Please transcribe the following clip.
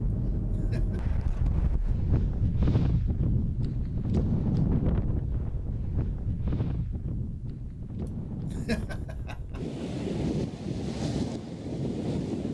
(no speech)